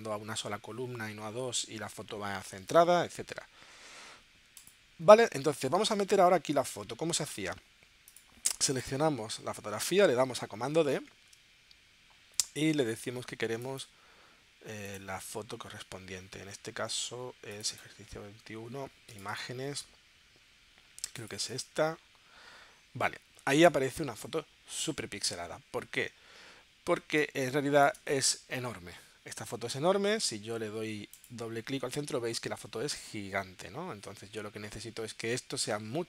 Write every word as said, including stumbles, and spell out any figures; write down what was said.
a una sola columna y no a dos y la foto va centrada, etcétera. Vale, entonces vamos a meter ahora aquí la foto. ¿Cómo se hacía? Seleccionamos la fotografía, le damos a comando D y le decimos que queremos eh, la foto correspondiente. En este caso es ejercicio veintiuno, imágenes, creo que es esta. Vale, ahí aparece una foto súper pixelada. ¿Por qué? Porque en realidad es enorme. Esta foto es enorme. Si yo le doy doble clic al centro, veis que la foto es gigante, ¿no? Entonces yo lo que necesito es que esto sea mucho